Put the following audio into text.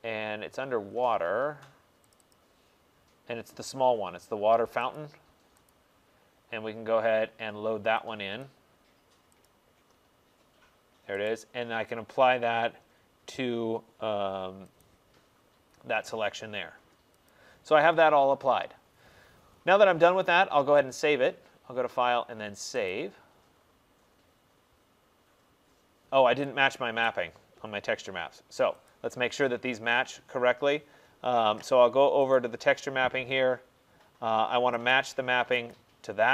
and it's underwater, and it's the small one. It's the water fountain, and we can go ahead and load that one in. There it is, and I can apply that to that selection there. So I have that all applied. Now that I'm done with that, I'll go ahead and save it. I'll go to File and then Save. Oh, I didn't match my mapping on my texture maps. So let's make sure that these match correctly. So I'll go over to the texture mapping here. I want to match the mapping to that.